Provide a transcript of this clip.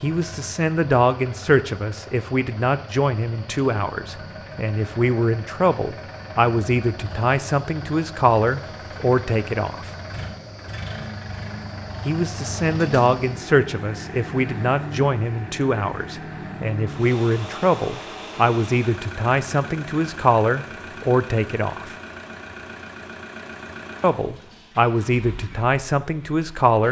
He was to send the dog in search of us if we did not join him in 2 hours, and if we were in trouble I was either to tie something to his collar or take it off. He was to send the dog in search of us if we did not join him in 2 hours, and if we were in trouble I was either to tie something to his collar or take it off. I was either to tie something to his collar